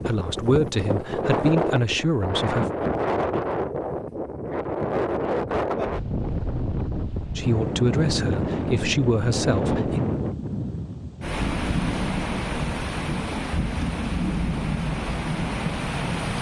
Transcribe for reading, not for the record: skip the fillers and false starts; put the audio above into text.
Her last word to him had been an assurance of her. He ought to address her if she were herself.